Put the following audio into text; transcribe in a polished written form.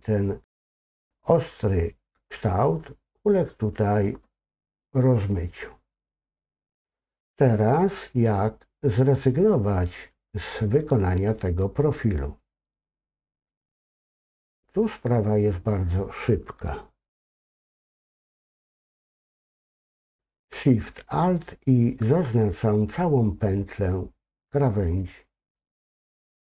ten ostry kształt uległ tutaj rozmyciu. Teraz jak zrezygnować z wykonania tego profilu? Tu sprawa jest bardzo szybka. Shift Alt i zaznaczam całą pętlę krawędzi.